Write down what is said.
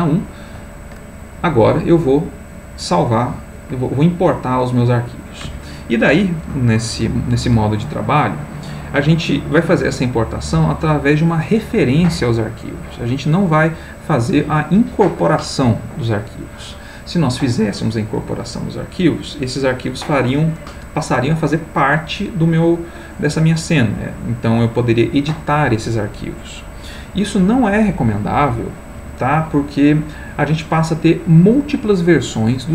Agora eu vou salvar, eu vou importar os meus arquivos. E daí, nesse modo de trabalho, a gente vai fazer essa importação através de uma referência aos arquivos. A gente não vai fazer a incorporação dos arquivos. Se nós fizéssemos a incorporação dos arquivos, esses arquivos passariam a fazer parte dessa minha cena, né? Então eu poderia editar esses arquivos. Isso não é recomendável, tá? Porque a gente passa a ter múltiplas versões